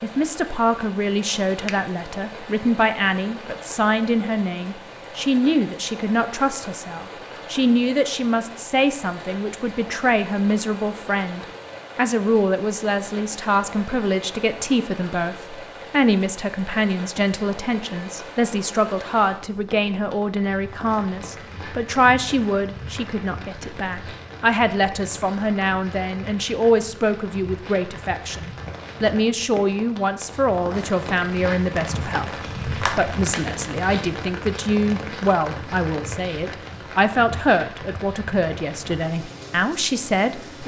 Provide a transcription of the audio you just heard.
If Mr. Parker really showed her that letter, written by Annie but signed in her name, she knew that she could not trust herself. She knew that she must say something which would betray her miserable friend. As a rule, it was Leslie's task and privilege to get tea for them both. Annie missed her companion's gentle attentions. Leslie struggled hard to regain her ordinary calmness, but try as she would, she could not get it back. "I had letters from her now and then, and she always spoke of you with great affection. Let me assure you, once for all, that your family are in the best of health. But, Miss Leslie, I did think that well, I will say it, I felt hurt at what occurred yesterday." "How?" she said.